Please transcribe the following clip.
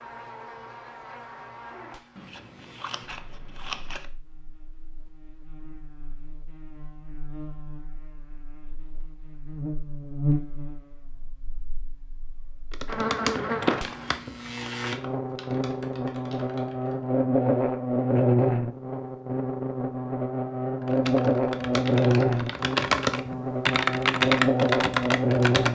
(no speech)